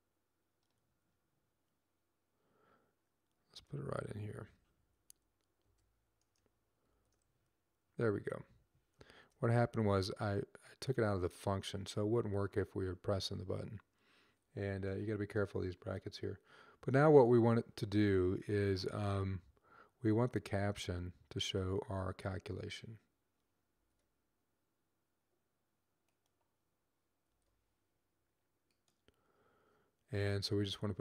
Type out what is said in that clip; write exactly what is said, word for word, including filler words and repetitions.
Let's put it right in here. There we go. What happened was I, I took it out of the function, so it wouldn't work if we were pressing the button. And uh, you got to be careful of these brackets here. But now what we want it to do is um, we want the caption to show our calculation. And so we just want to